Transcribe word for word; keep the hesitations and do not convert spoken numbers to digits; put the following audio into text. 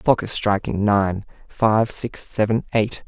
Clock is striking nine, five, six, seven, eight.